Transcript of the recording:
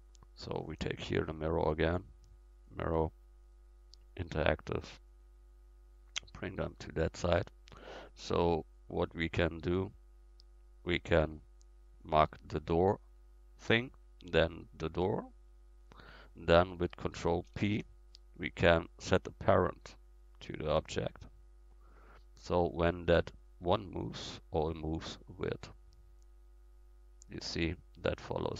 So we take here the mirror again, mirror, interactive, bring them to that side. So what we can do, we can mark the door thing, then the door. Then with Control P, we can set a parent to the object. So when that one moves, all moves with. You see, that follows